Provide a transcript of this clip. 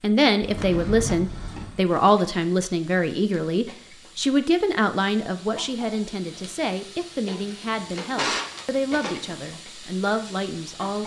And then, if they would listen, they were all the time listening very eagerly, she would give an outline of what she had intended to say if the meeting had been held. For they loved each other, and love lightens all